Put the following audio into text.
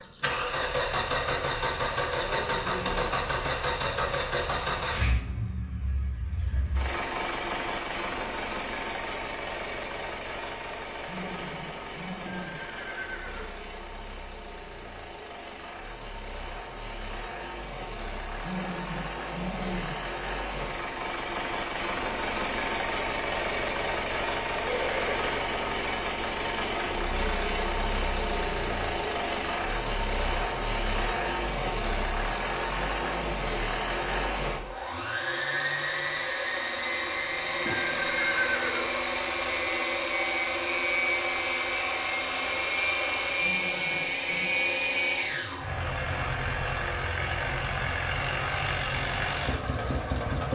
(no speech)